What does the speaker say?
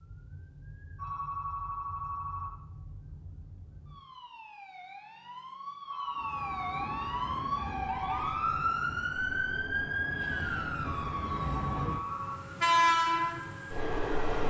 (no speech)